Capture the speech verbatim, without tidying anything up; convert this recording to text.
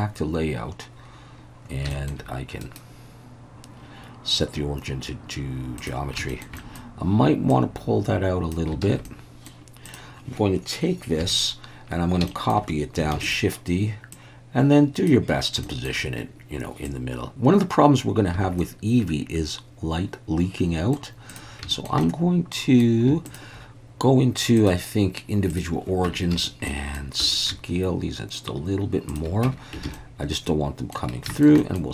back to layout, and I can set the origin to, to geometry. I might want to pull that out a little bit. I'm going to take this and I'm going to copy it down, Shift D, and then do your best to position it, you know, in the middle. One of the problems we're going to have with Eevee is light leaking out. So I'm going to go into, I think, individual origins and scale these just a little bit more. I just don't want them coming through, and we'll